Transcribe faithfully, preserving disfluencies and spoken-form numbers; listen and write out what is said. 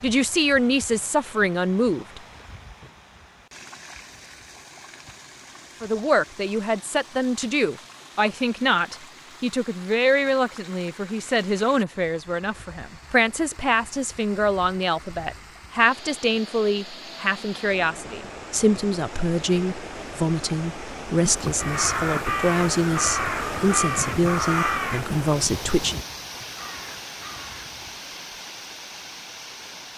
Did you see your niece's suffering unmoved? For the work that you had set them to do? I think not. He took it very reluctantly, for he said his own affairs were enough for him. Francis passed his finger along the alphabet, half disdainfully, half in curiosity. Symptoms are purging, vomiting, restlessness followed by drowsiness, insensibility, and convulsive twitching.